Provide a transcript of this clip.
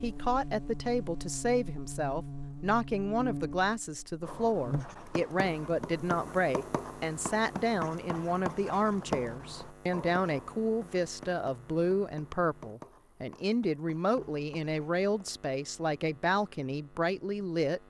He caught at the table to save himself, knocking one of the glasses to the floor. It rang but did not break, and sat down in one of the armchairs, and down a cool vista of blue and purple, and ended remotely in a railed space like a balcony brightly lit